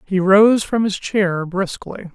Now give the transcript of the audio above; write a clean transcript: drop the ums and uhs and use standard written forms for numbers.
He rose from his chair briskly.